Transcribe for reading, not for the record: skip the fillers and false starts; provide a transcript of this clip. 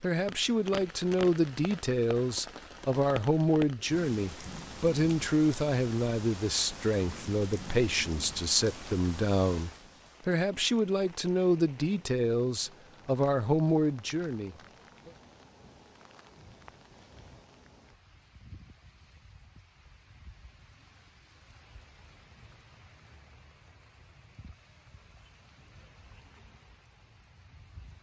Perhaps you would like to know the details of our homeward journey, but in truth I have neither the strength nor the patience to set them down. Perhaps you would like to know the details of our homeward journey.